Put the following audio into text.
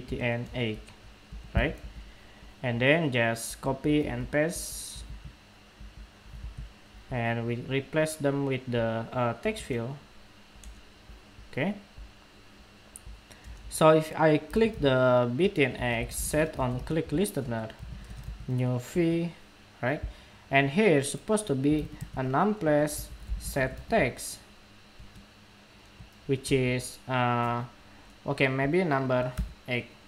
and 8, right? And then just copy and paste, and we replace them with the text field. Okay, so if I click the BTNX set on click listener, new v, right? And here it's supposed to be a num place set text, which is okay, maybe number 8,